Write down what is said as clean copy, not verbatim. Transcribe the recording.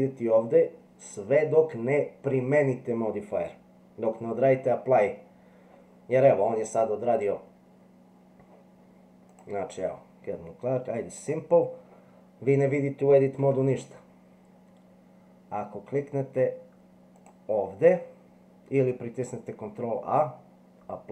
vidjeti ovde sve dok ne primenite modifier, dok ne odradite apply. Jer evo, on je sad odradio, znači evo, Kernel Clark, ajde simple, vi ne vidite u edit modu ništa. Ako kliknete ovde ili pritisnete Ctrl A,